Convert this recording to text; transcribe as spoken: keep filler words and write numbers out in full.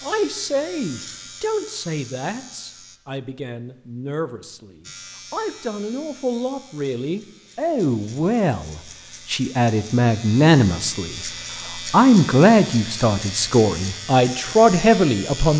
I say, don't say that, I began nervously. I've done an awful lot, really. Oh, well, she added magnanimously. I'm glad you started scoring. I trod heavily upon